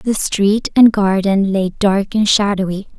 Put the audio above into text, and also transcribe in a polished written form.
The street and garden lay dark and shadowy,